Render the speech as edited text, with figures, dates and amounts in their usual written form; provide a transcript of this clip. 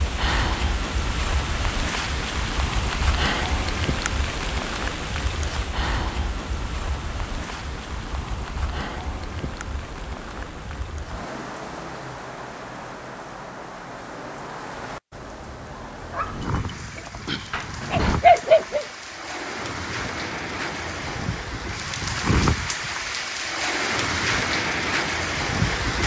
(no speech)